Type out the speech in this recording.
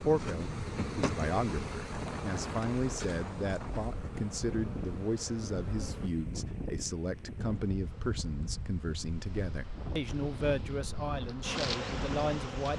Porco, his biographer, has finally said that Bach considered the voices of his fugues a select company of persons conversing together. Occasional verdurous islands showed with the lines of white